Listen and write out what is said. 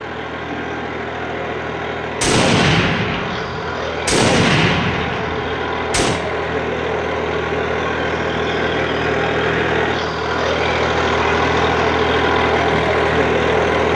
(no speech)